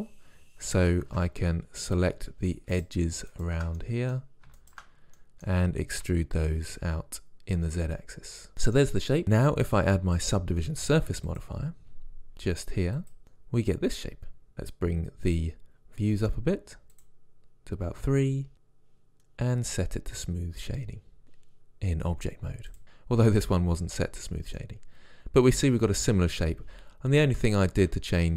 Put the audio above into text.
So I can select the edges around here and extrude those out in the Z-axis. So there's the shape. Now if I add my subdivision surface modifier, just here, we get this shape. Let's bring the views up a bit to about 3 and set it to smooth shading in object mode. Although this one wasn't set to smooth shading. But we see we've got a similar shape, and the only thing I did to change